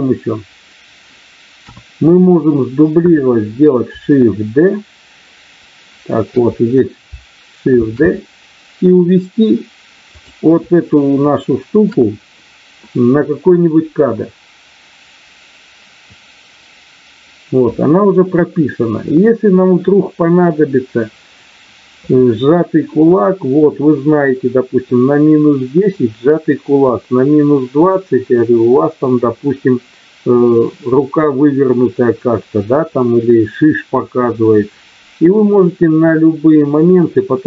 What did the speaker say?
еще. Мы можем сдублировать, сделать Shift-D. Так, вот здесь Shift-D. И увести вот эту нашу штуку на какой-нибудь кадр. Вот, она уже прописана. И если нам вдруг понадобится сжатый кулак, вот вы знаете, допустим, на минус 10 сжатый кулак, на минус 20, я говорю, у вас там, допустим, рука вывернутая как-то, да, там, или шиш показывает. И вы можете на любые моменты потом